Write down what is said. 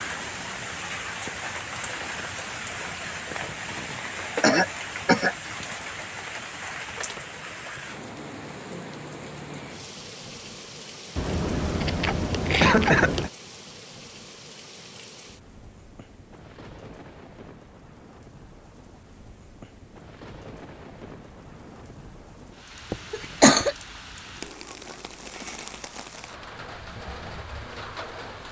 (no speech)